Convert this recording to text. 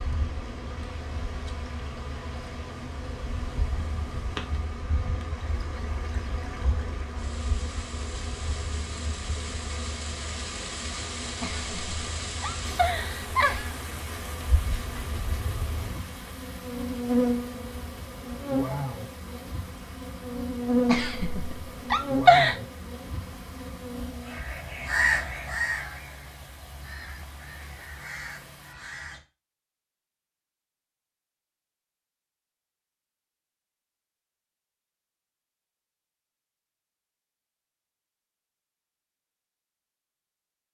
(no speech)